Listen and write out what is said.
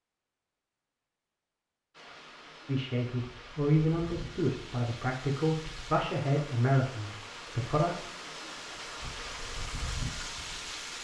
Shaky, or even understood by the practical, rush-ahead American. The product